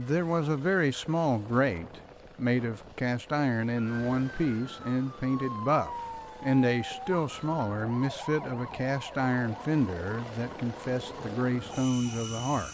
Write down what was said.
There was a very small grate made of cast iron in one piece and painted buff, and a still smaller misfit of a cast iron fender that confessed the gray stones of the hearth.